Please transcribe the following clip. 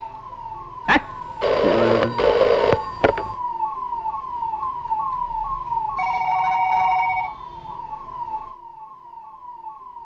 (no speech)